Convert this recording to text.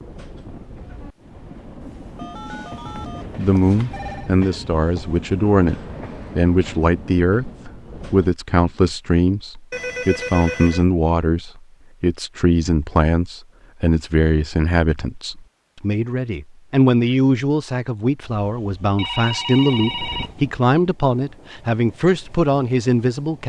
The moon and the stars which adorn it, and which light the earth, with its countless streams, its fountains and waters, its trees and plants, and its various inhabitants. Made ready, and when the usual sack of wheat flour was bound fast in the loop, he climbed upon it, having first put on his invisible cap.